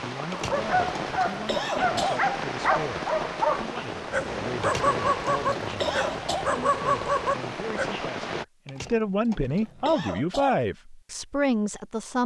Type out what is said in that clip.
Instead of 1 penny, I'll give you 5. Springs at the summer.